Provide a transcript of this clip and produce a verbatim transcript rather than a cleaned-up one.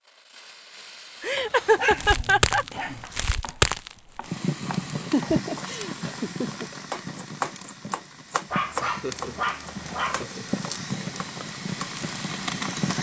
(no speech)